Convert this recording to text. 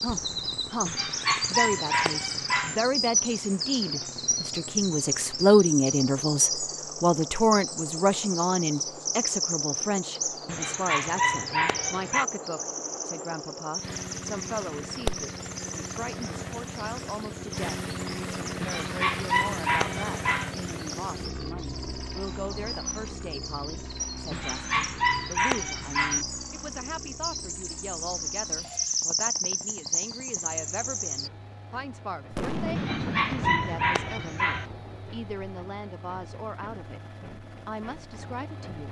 Very bad case. Very bad case indeed. Mr. King was exploding at intervals, while the torrent was rushing on in execrable French. As far as accent went. My pocketbook, said Grandpapa. Some fellow was seized with it. He frightened his poor child almost to death. We'll know a great deal more about that than the loss of the money. We'll go there the first day, Polly, said Jasper. The Louvre, I mean. It was a happy thought for you to yell all together, for that made me as angry as I have ever been. Fine spark, weren't they? Isn't that was ever lived, either in the land of Oz or out of it. I must describe it to you.